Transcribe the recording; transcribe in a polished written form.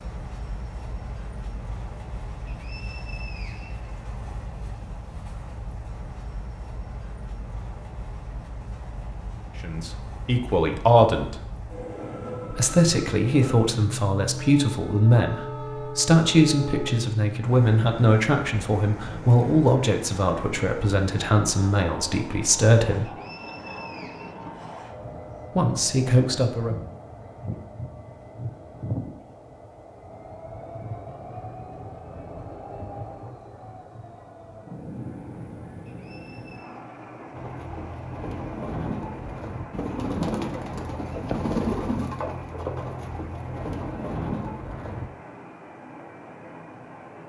Equally ardent. Aesthetically, he thought them far less beautiful than men. Statues and pictures of naked women had no attraction for him, while all objects of art which represented handsome males deeply stirred him. Once he coaxed up a